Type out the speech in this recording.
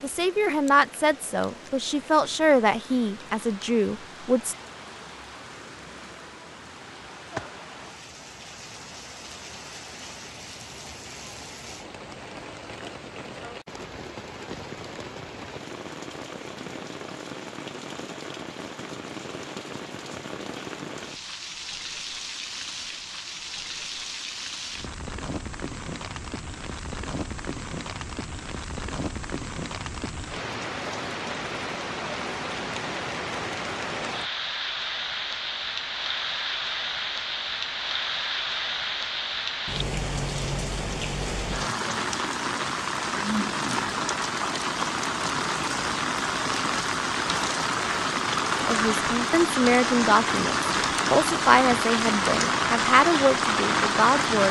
The Savior had not said so, but she felt sure that he, as a Jew, would his even Samaritan documents, falsified as they had been, have had a work to do for God's word